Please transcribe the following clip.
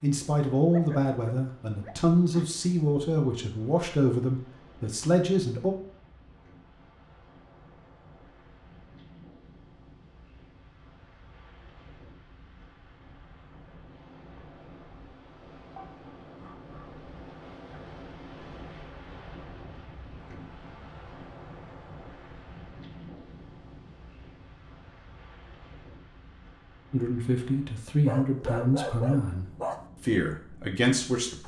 In spite of all the bad weather and the tons of seawater which had washed over them, the sledges and £150 to £300 per man. Fear, against which the